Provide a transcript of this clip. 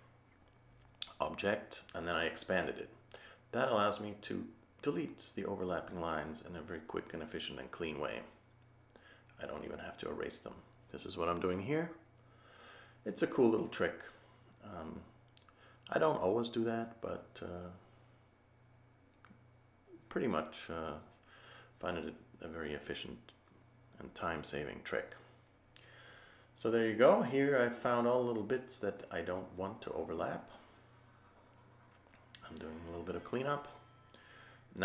object, and then I expanded it. That allows me to delete the overlapping lines in a very quick and efficient and clean way. I don't even have to erase them. This is what I'm doing here. It's a cool little trick. I don't always do that, but pretty much find it a very efficient and time-saving trick. So there you go. Here I found all the little bits that I don't want to overlap. I'm doing a little bit of cleanup.